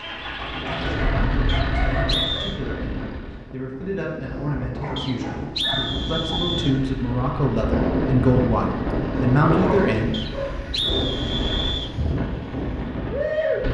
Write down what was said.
They were fitted up in an ornamental fusion with flexible tubes of Morocco leather and gold wire, and mounted at their end